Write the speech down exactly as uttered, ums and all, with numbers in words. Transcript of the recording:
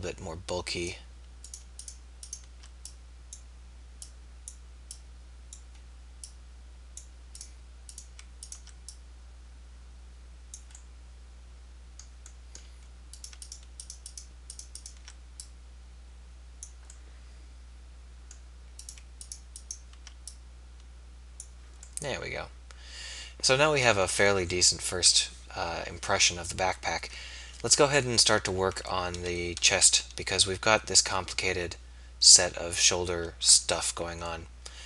bit more bulky. There we go. So now we have a fairly decent first uh, impression of the backpack. Let's go ahead and start to work on the chest, because we've got this complicated set of shoulder stuff going on.